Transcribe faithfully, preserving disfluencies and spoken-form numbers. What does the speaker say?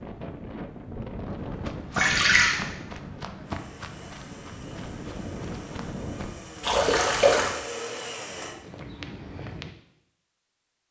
(no speech)